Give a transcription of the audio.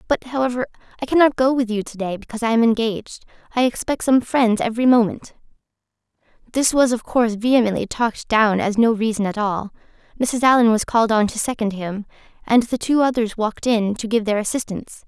But, however, I cannot go with you today because I am engaged. I expect some friends every moment." This was, of course, vehemently talked down as no reason at all. Mrs. Allen was called on to second him, and the 2 others walked in to give their assistance.